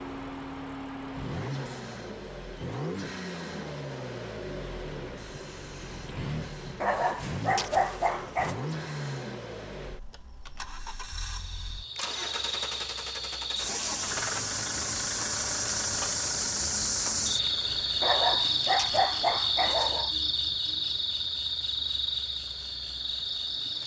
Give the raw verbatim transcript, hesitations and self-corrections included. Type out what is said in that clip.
(no speech)